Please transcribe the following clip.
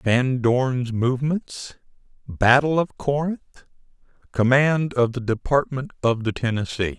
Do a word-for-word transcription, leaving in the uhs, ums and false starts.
Van Dorn's movements, Battle of Corinth, command of the Department of the Tennessee.